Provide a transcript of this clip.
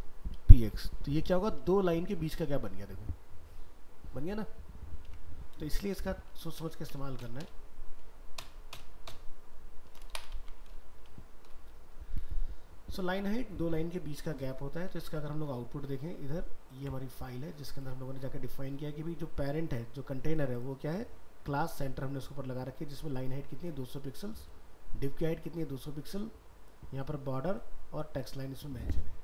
px। तो ये क्या होगा, 2 लाइन के बीच का गैप बन गया, देखो बन गया ना। तो इसलिए इसका सोच के इस्तेमाल करना है। सो लाइन हाइट 2 लाइन के बीच का गैप होता है। तो इसका अगर हम लोग आउटपुट देखें इधर, ये हमारी फाइल है जिसके अंदर हम लोगों ने जाकर डिफाइन किया कि भाई जो पेरेंट है, जो कंटेनर है वो क्या है, क्लास सेंटर हमने उसके ऊपर लगा रखी है, जिसमें लाइन हाइट कितनी है 200 पिक्सल्स, डिव की हाइट कितनी है 200 पिक्सल, यहाँ पर बॉर्डर और टेक्स्ट लाइन इसमें मेंशन है।